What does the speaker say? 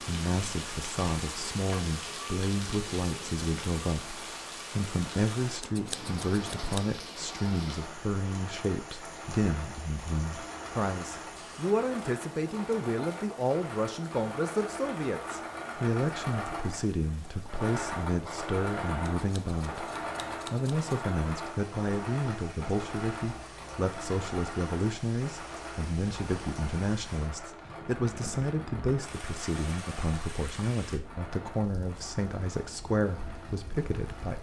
The massive facade of Smallridge blazed with lights as we drove up, and from every street converged upon it streams of hurrying shapes, dim in the gloom. Price, you are anticipating the will of the All-Russian Congress of Soviets. The election of the Presidium took place amid stir and moving about. Avanessov announced that by agreement of the Bolsheviki, left Socialist Revolutionaries, and Mensheviki Internationalists, it was decided to base the Presidium upon proportionality. At the corner of St. Isaac's Square was picketed by